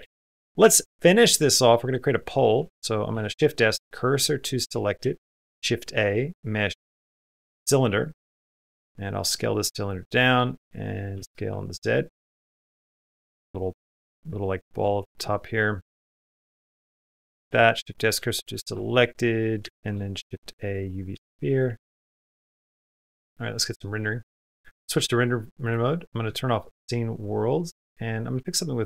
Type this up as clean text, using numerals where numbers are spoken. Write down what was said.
Let's finish this off. We're going to create a poll. So I'm going to Shift S, cursor to selected, Shift A, mesh cylinder. And I'll scale this cylinder down and scale on the Z. Little like ball at the top here. That, Shift S, cursor to selected, and then Shift A, UV sphere. All right, let's get some rendering. Switch to render mode. I'm going to turn off scene worlds, and I'm going to pick something with